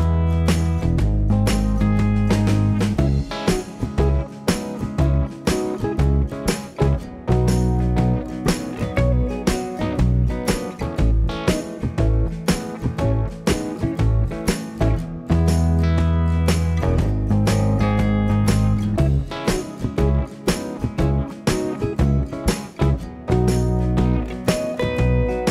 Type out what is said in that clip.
(no speech)